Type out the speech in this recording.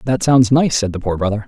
"That sounds nice," said the poor brother.